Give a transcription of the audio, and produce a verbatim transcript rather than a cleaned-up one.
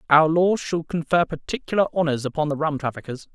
Our laws shall confer particular honours upon the rum traffickers,